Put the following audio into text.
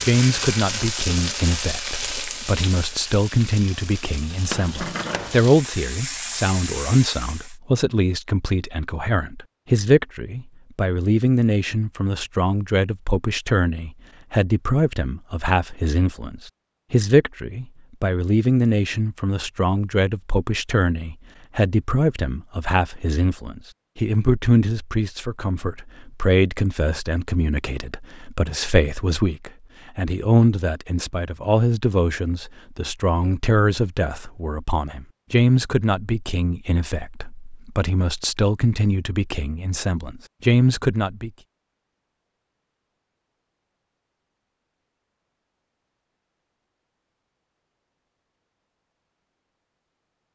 James could not be king in effect, but he must still continue to be king in semblance. Their old theory, sound or unsound, was at least complete and coherent. His victory, by relieving the nation from the strong dread of popish tyranny, had deprived him of half his influence. His victory, by relieving the nation from the strong dread of popish tyranny, had deprived him of half his influence. He importuned his priests for comfort, prayed, confessed, and communicated, but his faith was weak, and he owned that, in spite of all his devotions, the strong terrors of death were upon him. James could not be king in effect, but he must still continue to be king in semblance. James could not be king.